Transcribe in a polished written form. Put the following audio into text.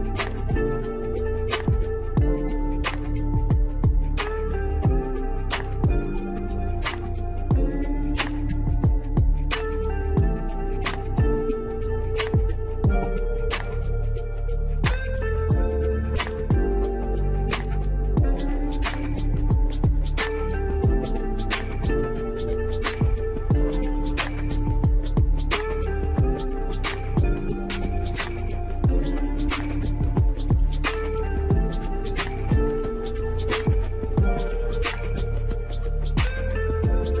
(no speech)